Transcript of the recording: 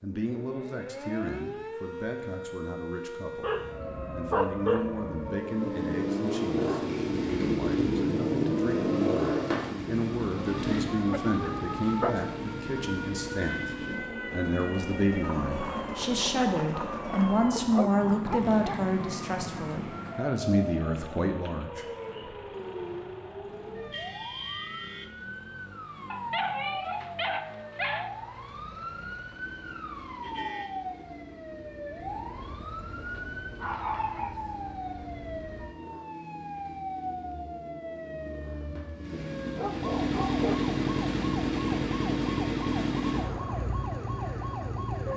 and being a little vexed herein, for the Badcocks were not a rich couple, and finding no more than bacon and eggs and cheese, the good wife was in nothing to drink but water. In a word, their taste being offended, they came back to the kitchen and stamped, and there was the baby lying. She shuddered, and once more looked about her distrustfully. God has made the earth quite large.